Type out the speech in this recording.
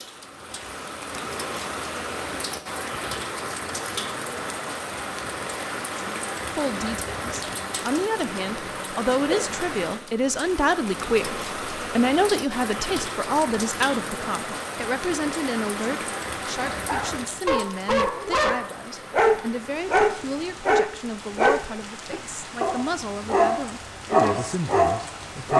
Full details. On the other hand, although it is trivial, it is undoubtedly queer. And I know that you have a taste for all that is out of the common. It represented an alert, sharp-featured simian man with thick eyebrows, and a very peculiar projection of the lower part of the face, like the muzzle of a baboon.